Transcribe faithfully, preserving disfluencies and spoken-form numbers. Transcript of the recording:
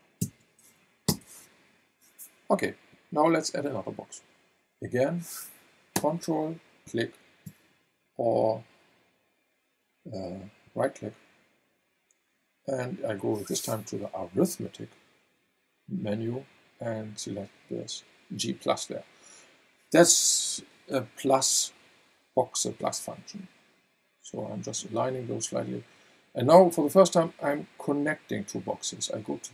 Okay, now let's add another box. Again, Control, click, or uh, right click. And I go this time to the arithmetic menu and select this G plus there. That's a plus box, a plus function. So I'm just aligning those slightly. And now for the first time I'm connecting two boxes. I go to